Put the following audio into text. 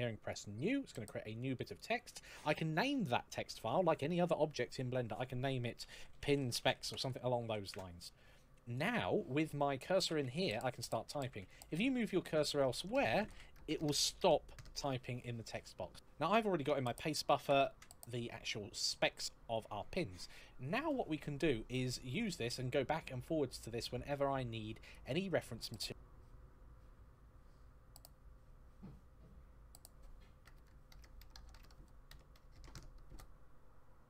here and press new. It's going to create a new bit of text. I can name that text file like any other object in Blender. I can name it pin specs or something along those lines. Now, with my cursor in here, I can start typing. If you move your cursor elsewhere, it will stop typing in the text box. Now, I've already got in my paste buffer the actual specs of our pins. Now what we can do is use this and go back and forwards to this whenever I need any reference material.